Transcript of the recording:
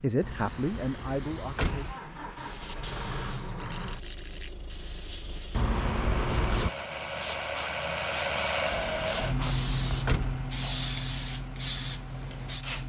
Is it haply an idle occupation?